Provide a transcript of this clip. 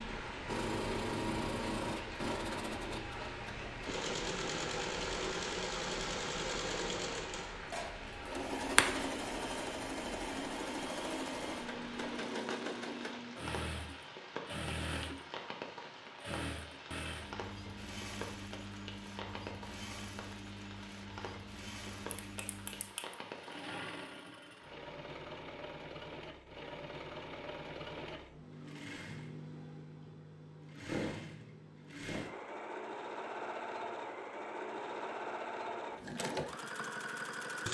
(no speech)